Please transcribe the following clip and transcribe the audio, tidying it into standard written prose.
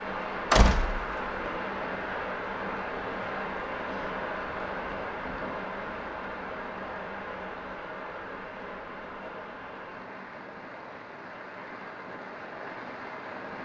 (no speech)